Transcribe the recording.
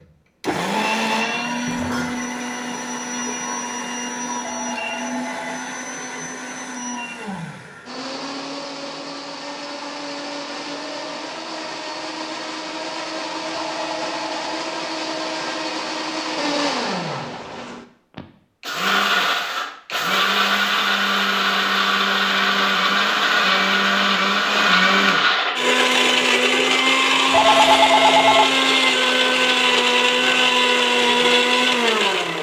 (no speech)